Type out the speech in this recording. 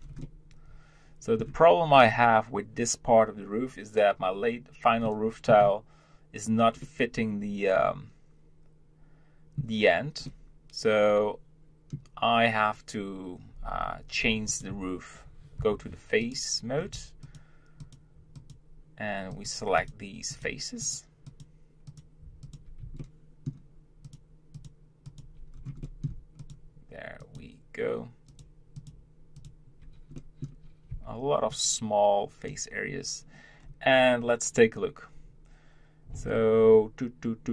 So the problem I have with this part of the roof is that my late final roof tile is not fitting the end. So I have to change the roof. Go to the face mode and we select these faces. There we go. A lot of small face areas, and let's take a look. So